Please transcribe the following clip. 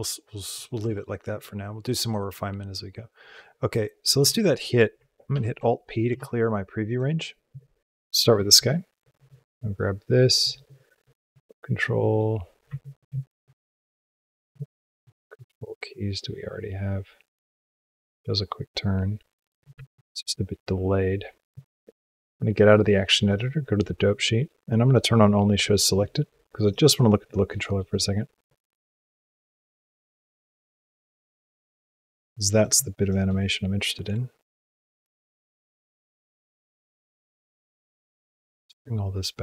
we'll leave it like that for now. We'll do some more refinement as we go. Okay, so let's do that hit. I'm going to hit Alt-P to clear my preview range. Start with this guy. I'll grab this. Control keys do we already have? Does a quick turn. It's just a bit delayed. I'm going to get out of the action editor, go to the dope sheet, and I'm going to turn on only shows selected because I just want to look at the look controller for a second. Because that's the bit of animation I'm interested in. Bring all this back.